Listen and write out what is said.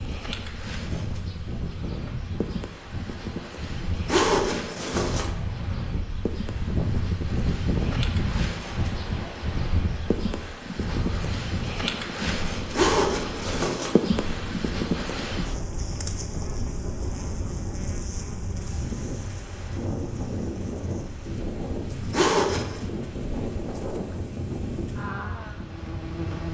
ah